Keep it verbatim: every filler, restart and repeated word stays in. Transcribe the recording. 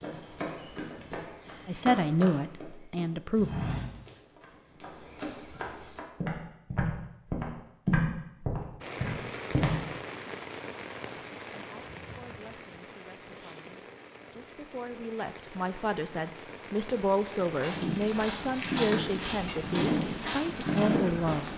I said I knew it, and approval. Just before we left, my father said, "Mister Borlsover, may my son here shake hands with you?" Despite all her love,